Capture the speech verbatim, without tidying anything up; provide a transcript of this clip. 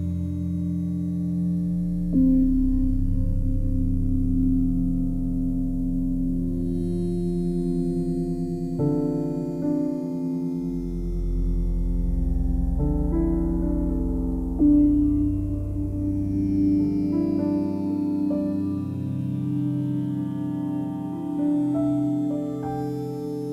(no speech)